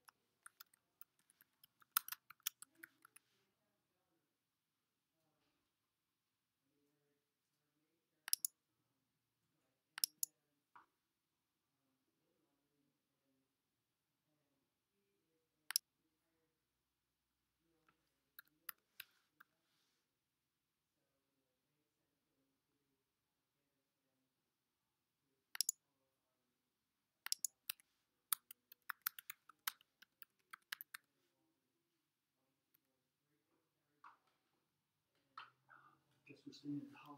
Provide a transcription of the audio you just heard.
We're staying at the house.